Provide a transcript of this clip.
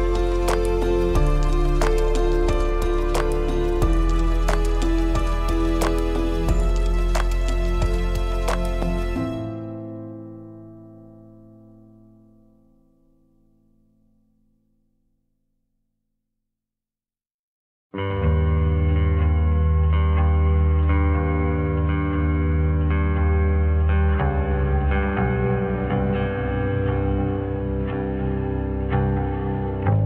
(no speech)